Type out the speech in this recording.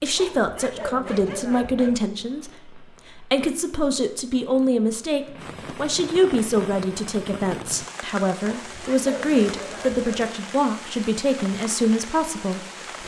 If she felt such confidence in my good intentions, and could suppose it to be only a mistake, why should you be so ready to take offense? However, it was agreed that the projected walk should be taken as soon as possible.